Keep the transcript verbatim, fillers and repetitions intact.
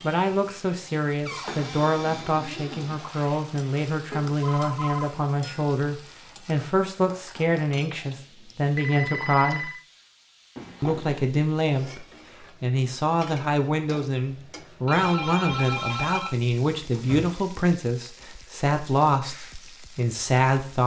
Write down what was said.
But I looked so serious that Dora left off shaking her curls and laid her trembling little hand upon my shoulder, and first looked scared and anxious, then began to cry. It looked like a dim lamp, and he saw the high windows and round one of them a balcony in which the beautiful princess sat lost in sad thought.